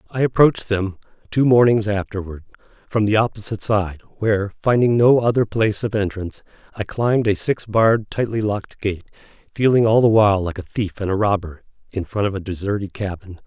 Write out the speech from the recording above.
I approached them 2 mornings afterward from the opposite side, where, finding no other place of entrance, I climbed a 6-barred, tightly locked gate, feeling all the while like a thief and a robber in front of a deserted cabin.